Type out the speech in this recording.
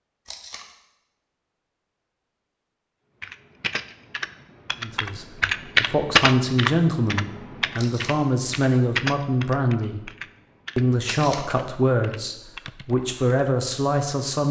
The fox-hunting gentleman, and the farmer's smelling of mutton brandy, in the sharp-cut words which forever slice asunder